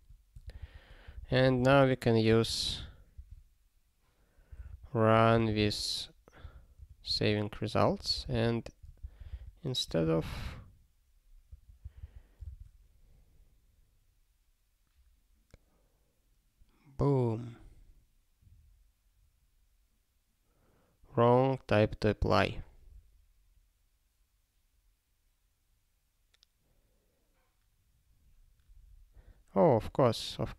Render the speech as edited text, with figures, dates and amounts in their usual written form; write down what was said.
And now we can use run with saving results, and instead of boom, wrong type to apply. Oh, of course,